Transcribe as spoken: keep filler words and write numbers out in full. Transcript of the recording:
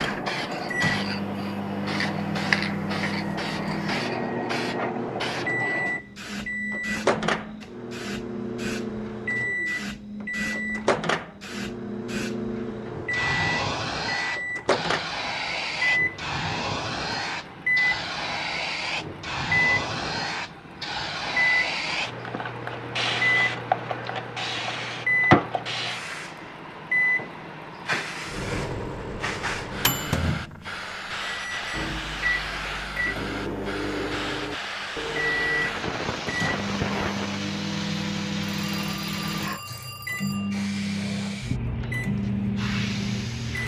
(no speech)